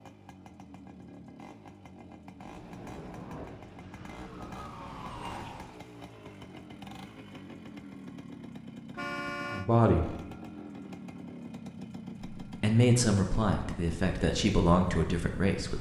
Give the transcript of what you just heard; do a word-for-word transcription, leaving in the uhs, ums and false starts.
Body. And made some reply to the effect that she belonged to a different race with